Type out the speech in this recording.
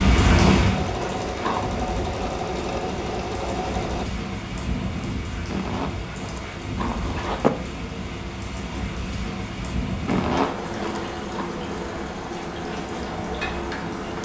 (no speech)